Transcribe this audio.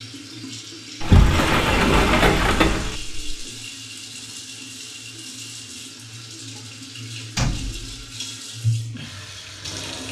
(no speech)